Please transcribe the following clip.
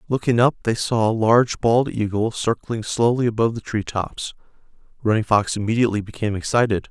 Looking up, they saw a large bald eagle circling slowly above the treetops. Running Fox immediately became excited.